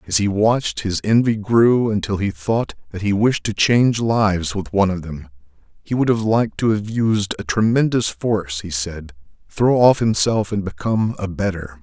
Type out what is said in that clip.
As he watched, his envy grew until he thought that he wished to change lives with one of them. He would have liked to have used a tremendous force, he said, throw off himself and become a better.